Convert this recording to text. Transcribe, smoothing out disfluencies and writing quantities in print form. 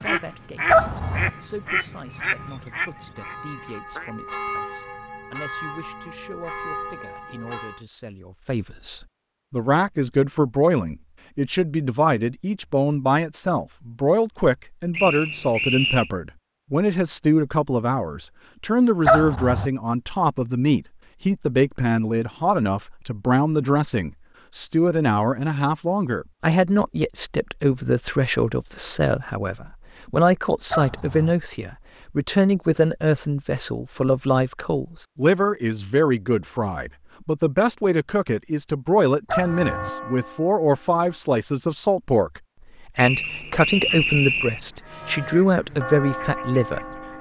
by that gate, so precise that not a footstep deviates from its place, unless you wish to show off your figure in order to sell your favors. The rack is good for broiling. It should be divided, each bone by itself, broiled quick, and buttered, salted, and peppered. When it has stewed a couple of hours, turn the reserve dressing on top of the meat. Heat the bake pan lid hot enough to brown the dressing. Stew it an hour and a half longer. I had not yet stepped over the threshold of the cell, however, when I caught sight of Enothea, returning with an earthen vessel full of live coals. Liver is very good fried, but the best way to cook it is to broil it 10 minutes with 4 or 5 slices of salt pork. And, cutting open the breast, she drew out a very fat liver,